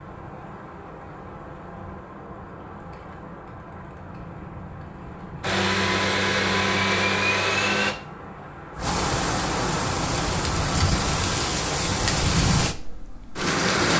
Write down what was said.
(no speech)